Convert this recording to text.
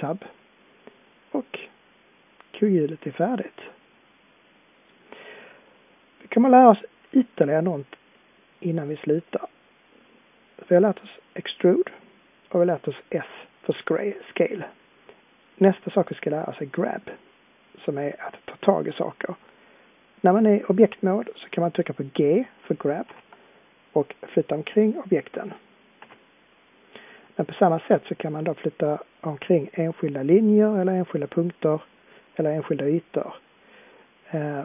tab och Q-hjulet är färdigt. Då kan man lära oss ytterligare något innan vi slutar. Vi har lärt oss extrude och vi har lärt oss S för scale. Nästa sak vi ska lära oss är grab, som är att ta tag i saker. När man är i objektmod så kan man trycka på G för grab och flytta omkring objekten. Men på samma sätt så kan man då flytta omkring enskilda linjer eller enskilda punkter eller enskilda ytor.